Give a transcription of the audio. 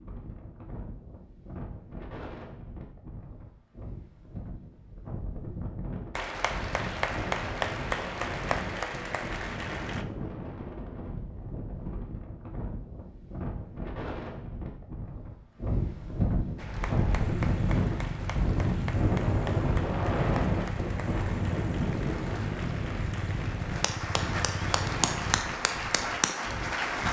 (no speech)